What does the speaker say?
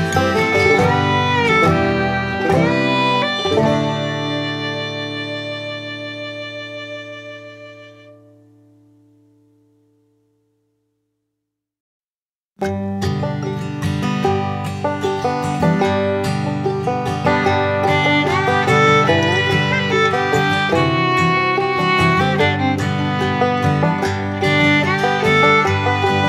(no speech)